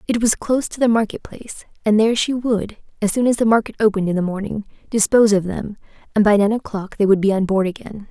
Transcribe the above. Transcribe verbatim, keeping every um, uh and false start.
It was close to the marketplace, and there she would, as soon as the market opened in the morning, dispose of them, and by nine o'clock they would be on board again.